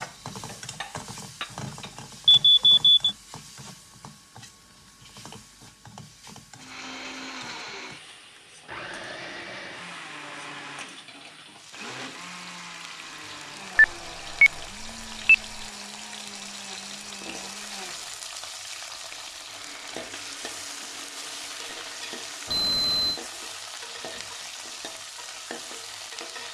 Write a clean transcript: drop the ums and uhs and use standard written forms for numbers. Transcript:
(no speech)